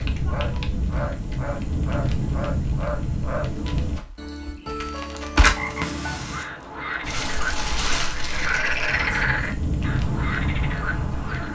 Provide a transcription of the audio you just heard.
(no speech)